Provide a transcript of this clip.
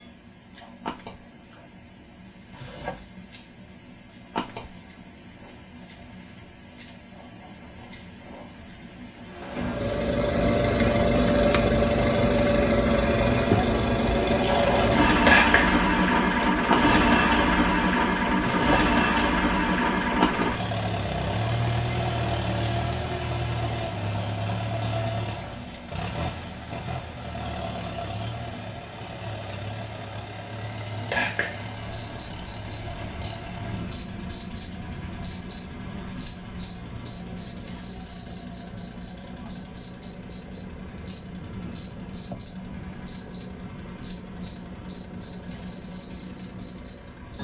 (no speech)